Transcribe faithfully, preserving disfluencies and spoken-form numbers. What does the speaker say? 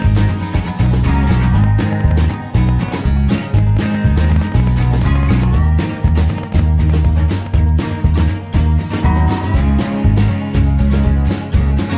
(no speech)